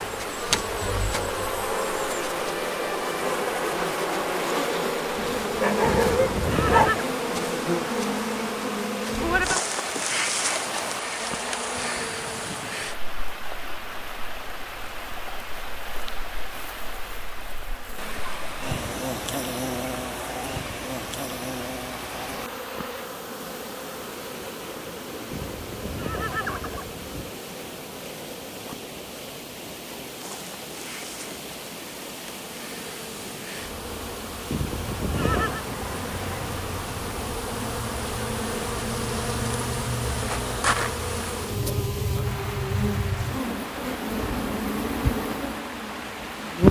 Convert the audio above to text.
(no speech)